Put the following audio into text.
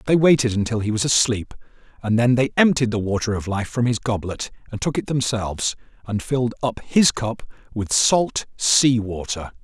They waited until he was asleep, and then they emptied the water of life from his goblet and took it themselves, and filled up his cup with salt sea water.